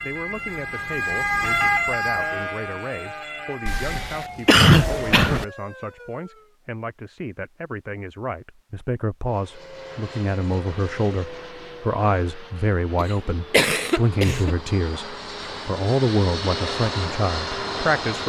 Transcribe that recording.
They were looking at the table, which is spread out in great array, for these young housekeepers are always nervous on such points and like to see that everything is right. Miss Baker paused, looking at him over her shoulder, her eyes very wide open, blinking through her tears, for all the world like a frightened child. Practice